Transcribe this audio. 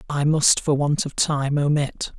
I must for want of time omit.